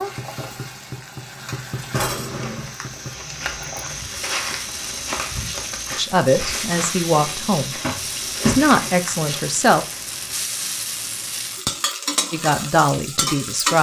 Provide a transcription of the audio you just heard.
Of it as he walked home. She's not excellent herself. She got Dolly to be the scribe.